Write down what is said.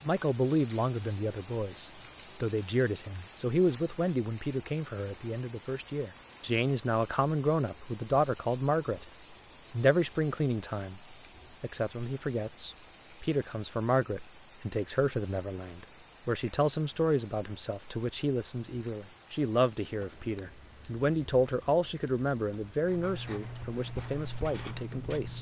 Michael believed longer than the other boys, though they jeered at him, so he was with Wendy when Peter came for her at the end of the first year. Jane is now a common grown-up with a daughter called Margaret. And every spring cleaning time, except when he forgets, Peter comes for Margaret and takes her to the Neverland, where she tells him stories about himself to which he listens eagerly. She loved to hear of Peter, and Wendy told her all she could remember in the very nursery from which the famous flight had taken place.